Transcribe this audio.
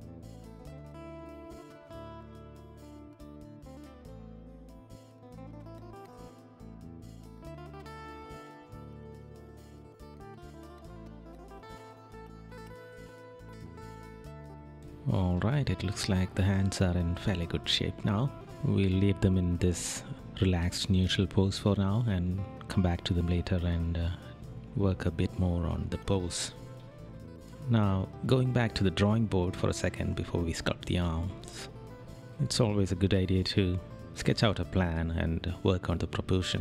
Alright, it looks like the hands are in fairly good shape now. We'll leave them in this relaxed neutral pose for now and come back to them later and work a bit more on the pose. Now, going back to the drawing board for a second before we sculpt the arms, it's always a good idea to sketch out a plan and work on the proportions.